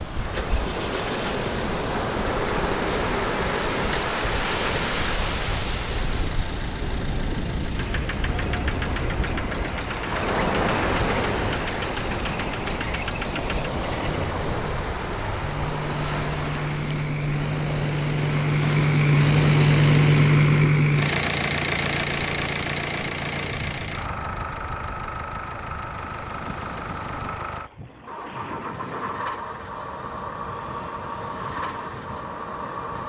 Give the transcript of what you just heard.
(no speech)